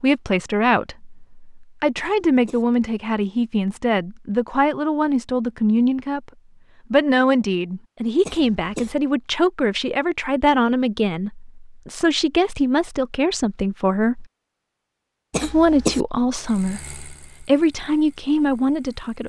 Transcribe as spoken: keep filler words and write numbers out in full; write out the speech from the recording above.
We have placed her out. I tried to make the woman take Hattie Heaphy instead, the quiet little one who stole the communion cup. But no, indeed. And he came back and said he would choke her if she ever tried that on him again. So she guessed he must still care something for her. I wanted to all summer. Every time you came, I wanted to talk it